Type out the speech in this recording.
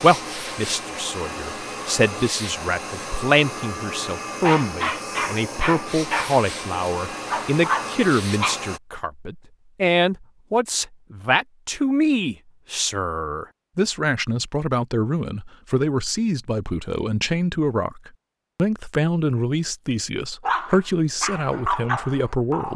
"Well, Mr. Sawyer," said Mrs. Radcliffe, planting herself firmly on a purple cauliflower in the Kidderminster carpet, "and what's that to me, sir?" This rashness brought about their ruin, for they were seized by Pluto and chained to a rock. At length found and released Theseus, Hercules set out with him for the upper world.